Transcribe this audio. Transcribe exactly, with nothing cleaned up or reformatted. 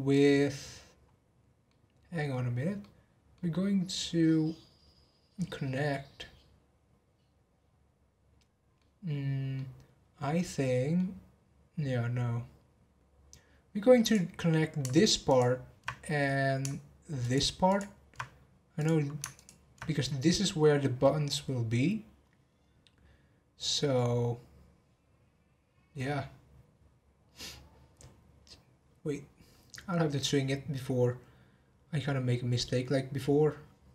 with, hang on a minute, we're going to connect, mm, I think, yeah, no. We're going to connect this part and this part. I know, because this is where the buttons will be. So, yeah. Wait, I'll have to swing it before I kind of make a mistake like before.